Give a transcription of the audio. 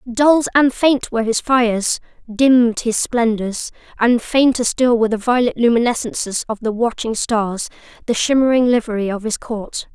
Dull and faint were his fires, dimmed his splendors, and fainter still were the violet luminescences of the watching stars, the shimmering livery of his court.